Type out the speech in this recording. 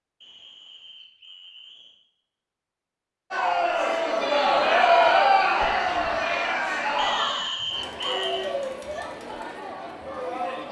(no speech)